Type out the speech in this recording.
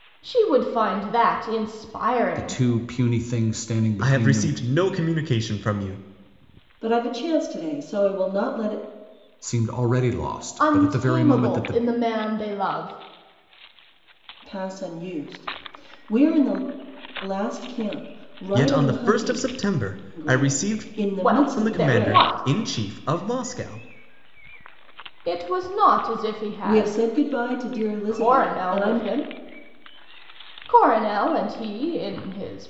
She would find that inspiring. The two puny things standing between them. I have received no communication from you. But I've a chance today, so I will not let it... Seemed already lost, but at the very moment that in the man they love. Pass unused. We're in the last camp. Yet on the 1st of September, I received from the Commander-in-Chief of Moscow. It was not as if he had. We have said goodbye to dear Elizabeth. Coronel with him. Coronel and he, in his